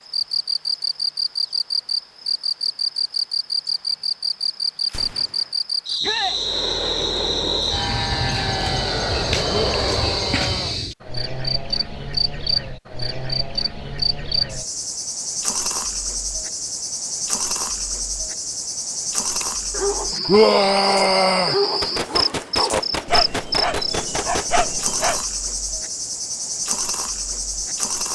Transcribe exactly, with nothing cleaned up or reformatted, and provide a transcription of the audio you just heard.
(no speech)